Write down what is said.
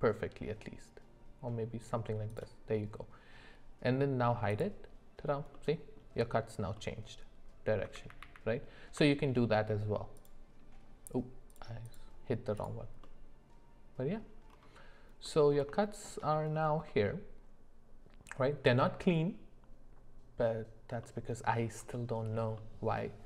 perfectly at least, or maybe something like this. There you go. And then now hide it. Ta-da, see, your cut's now changed direction, right? So you can do that as well. Oh, I hit the wrong one. But yeah, so your cuts are now here, right? They're not clean, but that's because I still don't know why